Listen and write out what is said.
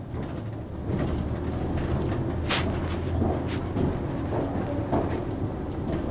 (no speech)